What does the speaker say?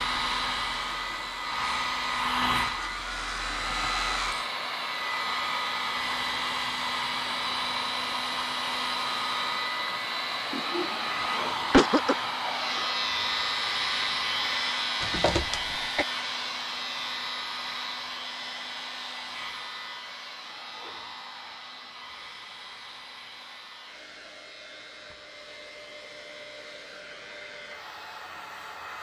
(no speech)